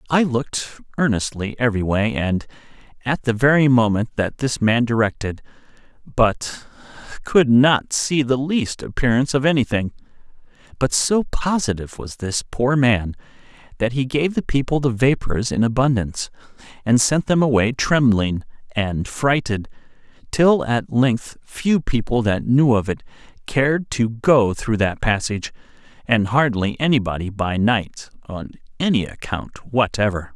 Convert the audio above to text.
I looked earnestly every way, and at the very moment that this man directed, but could not see the least appearance of anything. But so positive was this poor man that he gave the people the vapors in abundance, and sent them away trembling and frighted, till at length few people that knew of it cared to go through that passage, and hardly anybody by night on any account whatever.